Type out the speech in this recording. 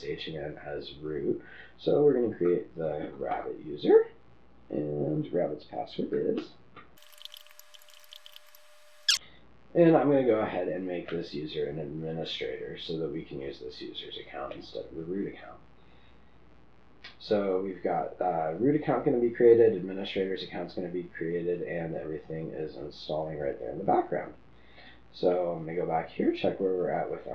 H&M as root. So we're going to create the Rabbit user, and Rabbit's password is. And I'm going to go ahead and make this user an administrator so that we can use this user's account instead of the root account. So we've got root account going to be created, administrator's account is going to be created, and everything is installing right there in the background. So I'm going to go back here, check where we're at with